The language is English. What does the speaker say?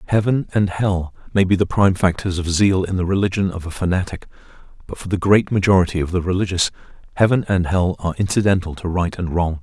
Heaven and hell may be the prime factors of zeal in the religion of a fanatic, but for the great majority of the religious, heaven and hell are incidental to right and wrong.